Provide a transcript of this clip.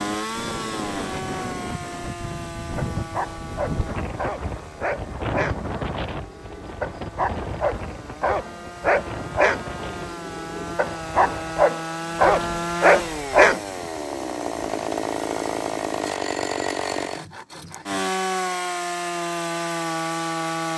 (no speech)